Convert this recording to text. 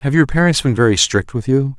Have your parents been very strict with you?